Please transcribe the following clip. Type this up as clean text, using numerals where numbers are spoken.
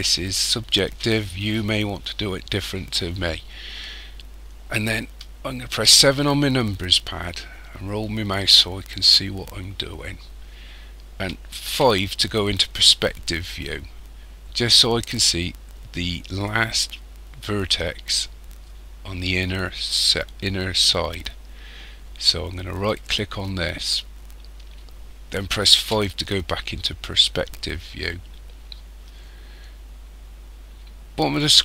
This is subjective, you may want to do it different to me. And then I'm going to press 7 on my numbers pad and roll my mouse so I can see what I'm doing, and 5 to go into perspective view, just so I can see the last vertex on the inner side. So I'm going to right click on this, then press 5 to go back into perspective view. Bottom of the